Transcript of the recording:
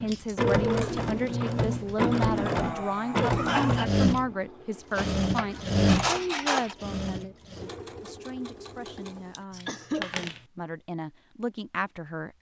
hence his readiness to undertake this little matter of drawing up a contract for Margaret, his first client. "Strange words were on her lips, a strange expression in her eyes," muttered Enna, looking after her